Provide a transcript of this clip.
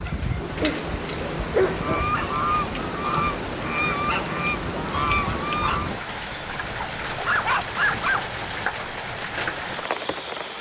(no speech)